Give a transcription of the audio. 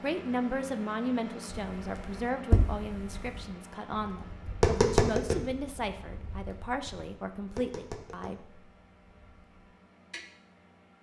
Great numbers of monumental stones are preserved with volume inscriptions cut on them, of which most have been deciphered, either partially or completely, by